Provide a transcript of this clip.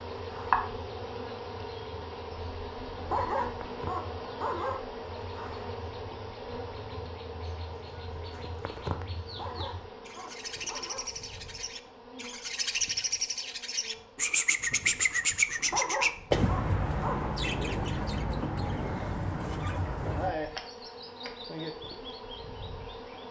All right. Thank you.